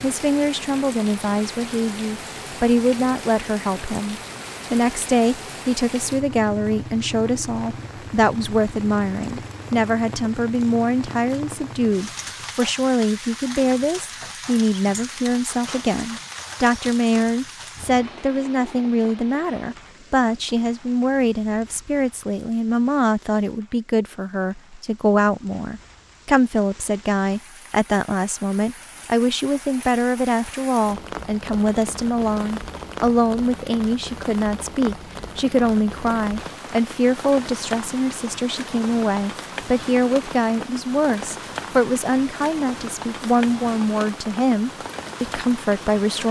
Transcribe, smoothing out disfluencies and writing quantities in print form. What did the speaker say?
His fingers trembled and his eyes were hazy, but he would not let her help him. The next day, he took us through the gallery and showed us all that was worth admiring. Never had temper been more entirely subdued, for surely if he could bear this, he need never fear himself again. Dr. Mayerne said there was nothing really the matter, but she has been worried and out of spirits lately, and Mamma thought it would be good for her to go out more. "Come, Philip," said Guy, at that last moment. "I wish you would think better of it after all, and come with us to Milan." Alone with Amy she could not speak, she could only cry, and fearful of distressing her sister she came away. But here with Guy it was worse, for it was unkind not to speak one warm word to him. It comfort by restoring